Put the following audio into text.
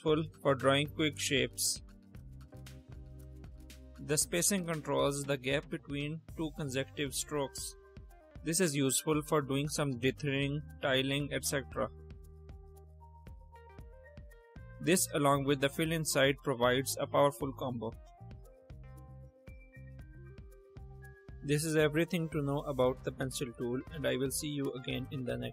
useful for drawing quick shapes. The spacing controls the gap between two consecutive strokes. This is useful for doing some dithering, tiling, etc. This, along with the fill inside, provides a powerful combo. This is everything to know about the pencil tool, and I will see you again in the next